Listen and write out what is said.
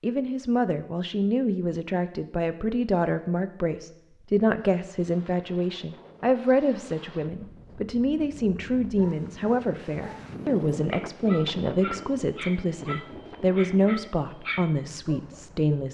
Even his mother, while she knew he was attracted by a pretty daughter of Mark Brace, did not guess his infatuation. I have read of such women, but to me they seem true demons, however fair. Here was an explanation of exquisite simplicity. There was no spot on this sweet, stainless